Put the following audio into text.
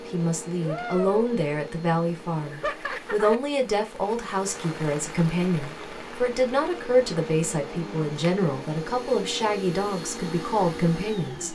he must lead, alone there at the valley farm, with only a deaf old housekeeper as a companion, for it did not occur to the Bayside people in general that a couple of shaggy dogs could be called companions.